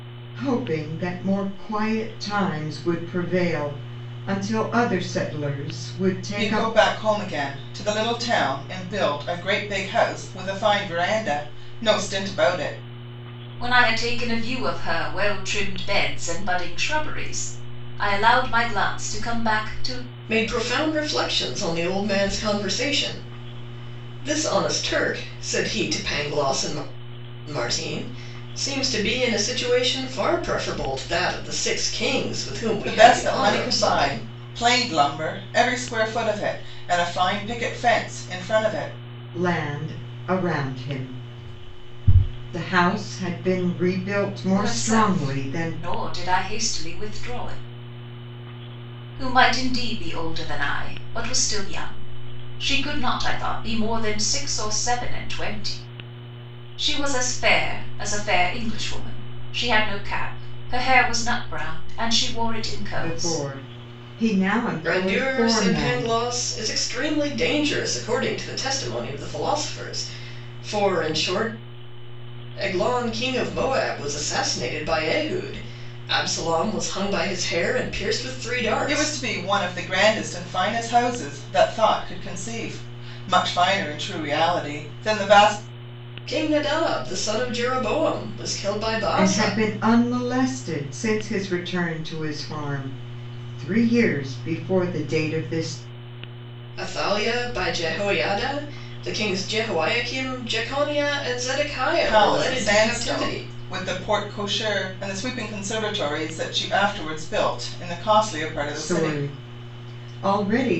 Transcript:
hoping that more quiet times would prevail until other settlers would take up. He'd go back home again to the little town and build a great big house with a fine veranda, no stint about it. When I had taken a view of her well-trimmed beds and budding shrubberies, I allowed my glance to come back to... made profound reflections on the old man's conversation. This honest Turk, said he to Pangloss and Martin, seems to be in a situation far preferable to that of the 6 kings with whom we had the best that money could buy, planed lumber, every square foot of it, and a fine picket fence in front of it. Land around him. The house had been rebuilt more strongly than... Nor did I hastily withdraw it. Who might indeed be older than I, but was still young. She could not, I thought, be more than 6 or 7 and 20. She was as fair as a fair Englishwoman. She had no cap, her hair was nut brown, and she wore it in curls. Before, he now employed grandeur, said Pangloss, is extremely dangerous according to the testimony of the philosophers. For, in short, Eglon, king of Moab, was assassinated by Ehud. Absalom was hung by his hair and pierced with 3 darts. It was to be one of the grandest and finest houses that thought could conceive. Much finer in true reality than the vast... King Nadab, the son of Jeroboam, was killed by Baasa. And had been unmolested since his return to his farm, 3 years before the date of this. Athaliah by Jehoiada, the kings Jehoiakim, Jeconiah, and Zedekiah were led into captivity. With the porte cochere and the sweeping conservatories that she afterwards built in the costlier part of the city. Already